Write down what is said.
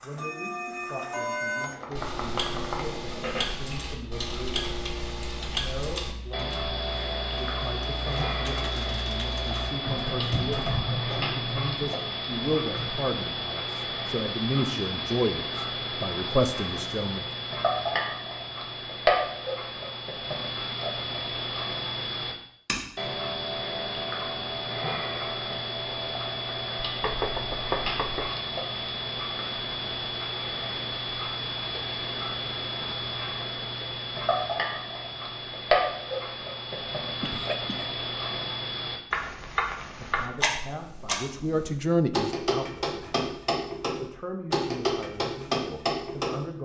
When they reached the crossroads and East Coast Street appeared before the Kingston Livery Narrow, black microphone must receive one person at a time. She became just bewildered. Pardon, should I diminish your enjoyment by requesting this gentleman? Path by which we are to journey is outward. The term used in the title is simple. Has undergone